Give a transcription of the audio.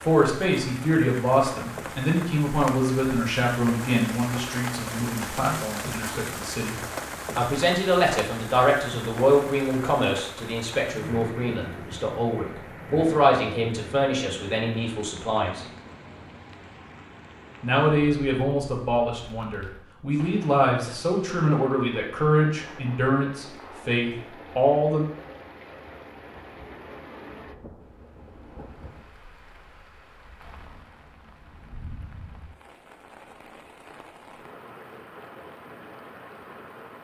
For a space, he feared he had lost them, and then he came upon Elizabeth and her chaperone again in one of the streets of the moving platforms that intersected the city. I presented a letter from the directors of the Royal Greenland Commerce to the Inspector of North Greenland, Mr. Ulrich, authorizing him to furnish us with any needful supplies. Nowadays, we have almost abolished wonder. We lead lives so trim and orderly that courage, endurance, faith, all the...